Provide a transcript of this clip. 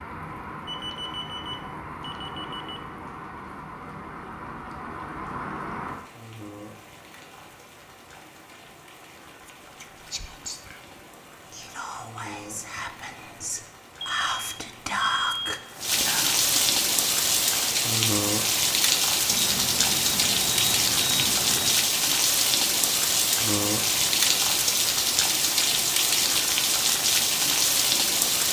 (no speech)